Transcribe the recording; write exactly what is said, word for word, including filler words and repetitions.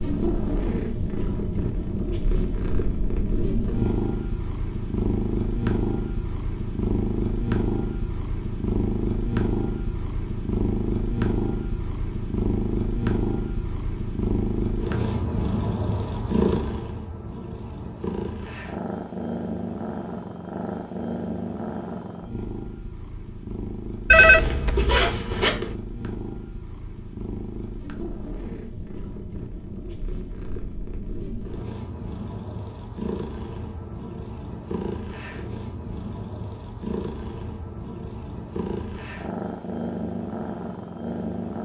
(no speech)